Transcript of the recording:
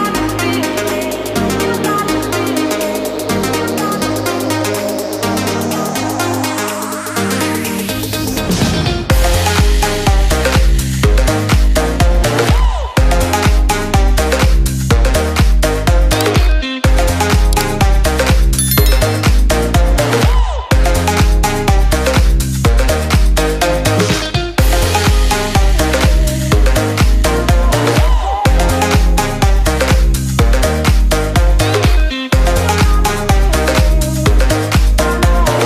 (no speech)